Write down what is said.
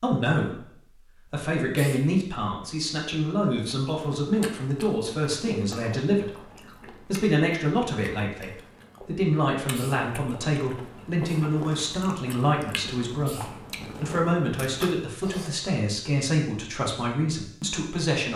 Oh no! A favourite game in these parts is snatching loaves and bottles of milk from the doors first thing as they are delivered. There's been an extra lot of it lately. The dim light from the lamp on the table lent him an almost startling likeness to his brother, and for a moment I stood at the foot of the stairs, scarce able to trust my reason, and took possession